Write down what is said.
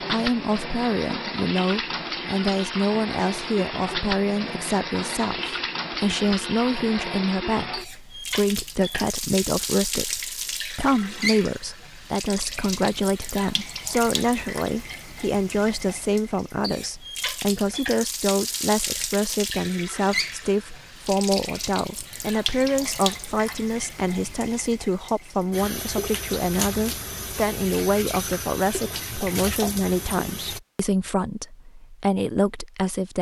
I am of Parian, you know, and there is no one else here of Parian except yourself, and she has no hinge in her back," grinned the cat made of rustic. "Come, neighbors, let us congratulate them." So naturally, he enjoys the same from others, and considers those less expressive than himself stiff, formal, or dull. An appearance of flightiness and his tendency to hop from one subject to another stand in the way of the thoracic promotion many times. In front, and it looked as if